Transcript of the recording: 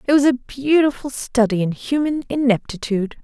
It was a beautiful study in human ineptitude.